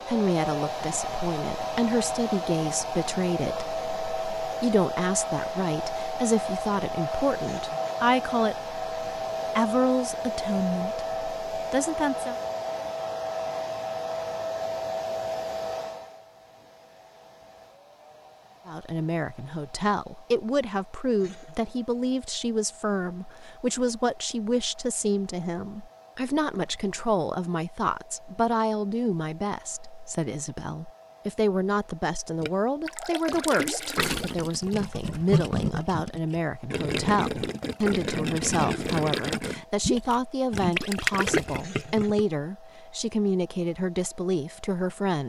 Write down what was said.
Henrietta looked disappointed, and her steady gaze betrayed it. You don't ask that right, as if you thought it important. I call it Averil's Atonement. Doesn't that sound... About an American hotel, it would have proved that he believed she was firm, which was what she wished to seem to him. I've not much control of my thoughts, but I'll do my best, said Isabel. If they were not the best in the world, they were the worst, but there was nothing middling about an American hotel. She pretended to herself, however, that she thought the event impossible, and later she communicated her disbelief to her friend.